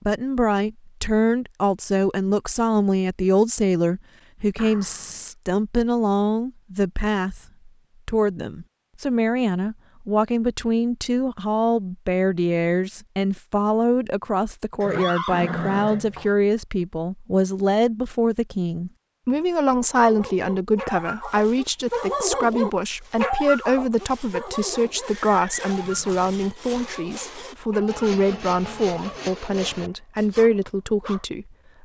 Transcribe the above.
Button-Bright turned also and looked solemnly at the old sailor, who came stumping along the path toward them. So Marianna, walking between two halberdiers and followed across the courtyard by crowds of curious people, was led before the king. Moving along silently under good cover, I reached a thick scrubby bush and peered over the top of it to search the grass under the surrounding thorn trees for the little red-brown form or punishment, and very little talking to.